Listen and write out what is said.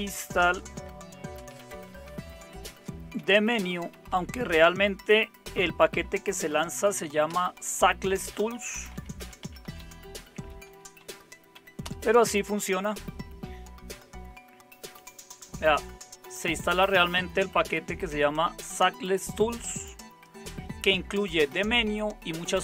Install de menú, aunque realmente el paquete que se lanza se llama Sackless Tools, pero así funciona. Vea, se instala realmente el paquete que se llama Sackless Tools, que incluye de menú y muchas